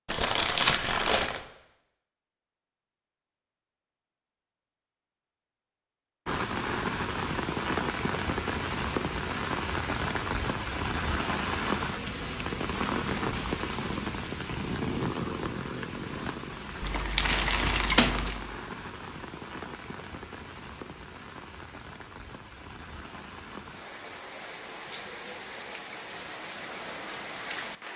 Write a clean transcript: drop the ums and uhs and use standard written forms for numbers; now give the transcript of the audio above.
(no speech)